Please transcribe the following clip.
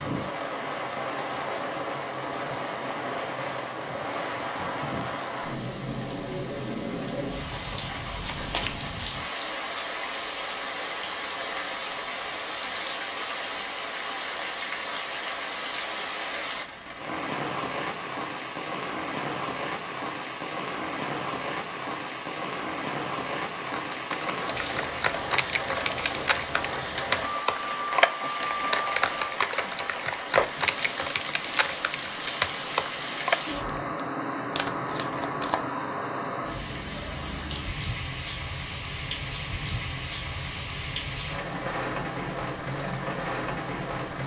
(no speech)